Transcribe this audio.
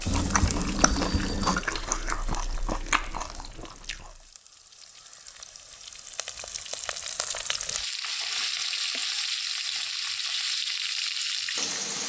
(no speech)